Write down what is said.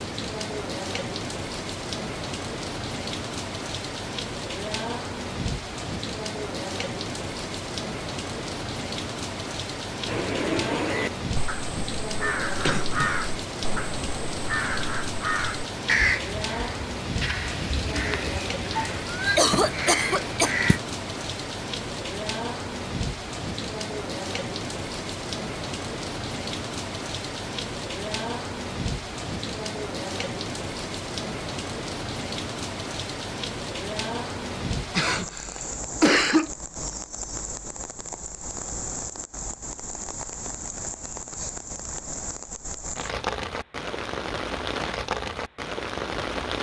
(no speech)